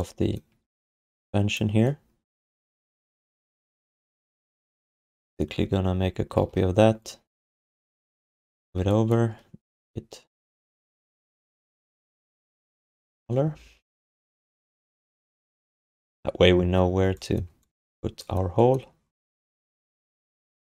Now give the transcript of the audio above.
of the expansion here. Quickly gonna make a copy of that, move it over, hit color. That way we know where to put our hole.